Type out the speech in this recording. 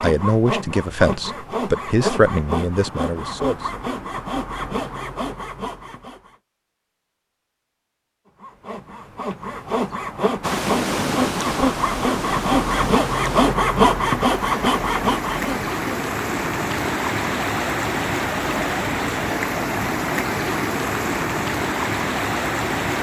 I had no wish to give offense, but his threatening me in this manner was so absurd.